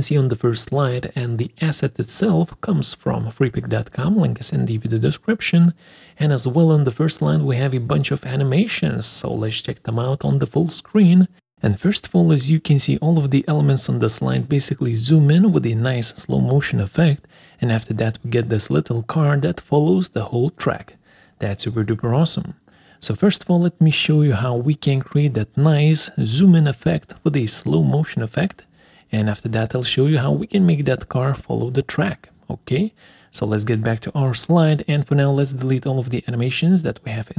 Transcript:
see on the first slide, and the asset itself comes from freepik.com, link is in the video description. And as well on the first slide we have a bunch of animations, so let's check them out on the full screen. And first of all, as you can see, all of the elements on the slide basically zoom in with a nice slow motion effect, and after that we get this little car that follows the whole track. That's super duper awesome. So first of all, let me show you how we can create that nice zoom in effect with a slow motion effect. And after that, I'll show you how we can make that car follow the track. Okay, so let's get back to our slide. And for now, let's delete all of the animations that we have